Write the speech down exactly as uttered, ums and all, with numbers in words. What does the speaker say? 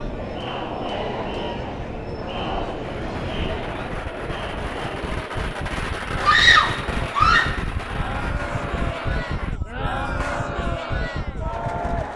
(no speech)